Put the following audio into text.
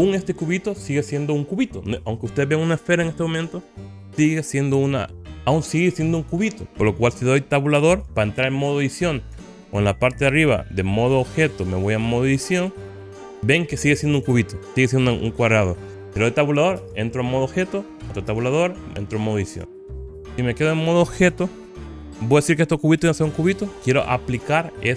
aún este cubito sigue siendo un cubito. Aunque ustedes vean una esfera en este momento, aún sigue siendo un cubito. Por lo cual, si doy tabulador para entrar en modo edición, o en la parte de arriba de modo objeto me voy a modo edición, ven que sigue siendo un cubito, sigue siendo un cuadrado. Si le doy tabulador, entro en modo objeto, otro tabulador, entro en modo edición. Si me quedo en modo objeto, voy a decir que estos cubitos ya son cubitos. Quiero aplicar